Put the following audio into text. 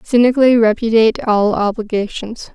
cynically repudiate all obligations.